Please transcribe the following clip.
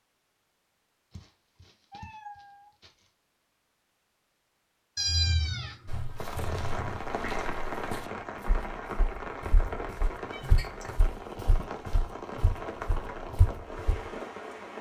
(no speech)